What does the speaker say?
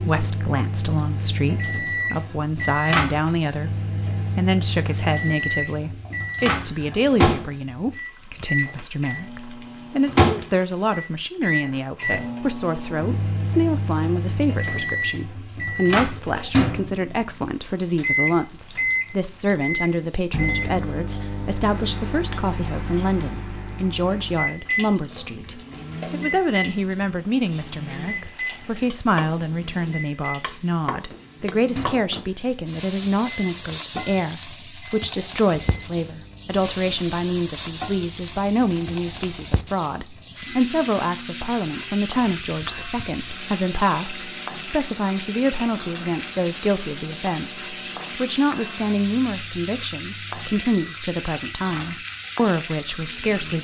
West glanced along the street, up one side and down the other, and then shook his head negatively. "It's to be a daily paper, you know," continued Mr. Merrick, "and it seems there's a lot of machinery in the outfit." For sore throat, snail slime was a favorite prescription, and mouse flesh was considered excellent for disease of the lungs. This servant, under the patronage of Edwards, established the first coffee-house in London, in George Yard, Lombard Street. It was evident he remembered meeting Mr. Merrick, for he smiled and returned the nabob's nod. The greatest care should be taken that it has not been exposed to the air, which destroys its flavor. Adulteration by means of these leaves is by no means a new species of fraud, and several acts of Parliament from the time of George II have been passed, specifying severe penalties against those guilty of the offence, which, notwithstanding numerous convictions, continues to the present time, or of which was scarcely